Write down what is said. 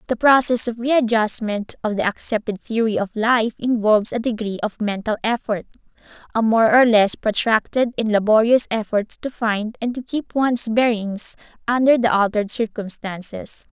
The process of readjustment of the accepted theory of life involves a degree of mental effort, a more or less protracted and laborious effort to find and to keep one's bearings under the altered circumstances.